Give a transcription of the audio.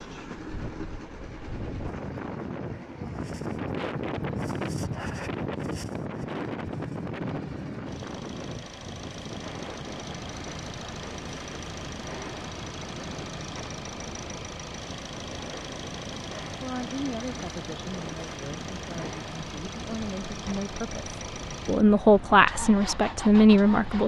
Any other supposition in the ornamented to no purpose. In the whole class in respect to the many remarkable